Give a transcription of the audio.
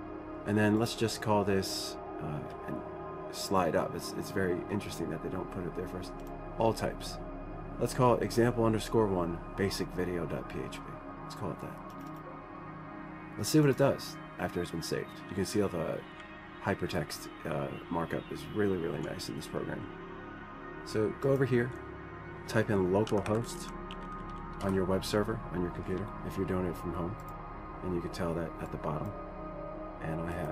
And then let's just call this and slide up. It's very interesting that they don't put it there first. All types. Let's call it example_1 basicvideo.php. Let's call it that. Let's see what it does after it's been saved. You can see all the hypertext markup is really, really nice in this program. So go over here, type in localhost on your web server on your computer if you're doing it from home, and you can tell that at the bottom. And I have